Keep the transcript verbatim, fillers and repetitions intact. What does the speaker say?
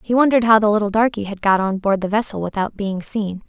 He wondered how the little darky had got on board the vessel without being seen.